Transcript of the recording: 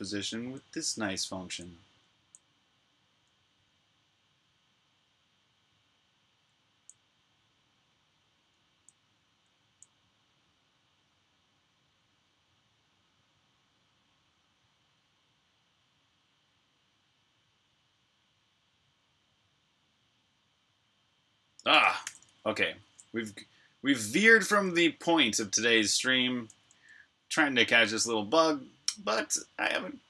position with this nice function. Okay. We've veered from the point of today's stream, trying to catch this little bug, but I haven't